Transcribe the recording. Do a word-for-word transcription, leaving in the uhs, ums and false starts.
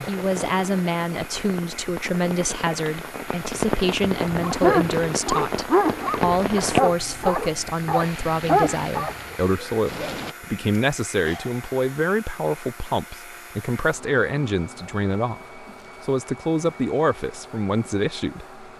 He was as a man attuned to a tremendous hazard, anticipation and mental endurance taut. All his force focused on one throbbing desire. Outer soil. It became necessary to employ very powerful pumps and compressed air engines to drain it off, so as to close up the orifice from whence it issued.